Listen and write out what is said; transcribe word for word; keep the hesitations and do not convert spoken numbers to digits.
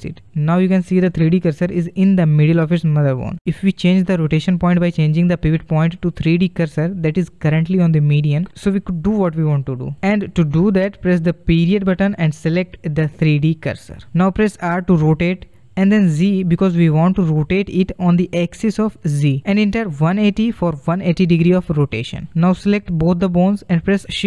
it. Now you can see the three D cursor is in the middle of its mother bone. If we change the rotation point by changing the pivot point to three D cursor that is currently on the median, so we could do what we want to do. And to do that, press the period button and select the three D cursor. Now press R to rotate and then Z because we want to rotate it on the axis of Z, and enter one eighty for one eighty degree of rotation. Now select both the bones and press Shift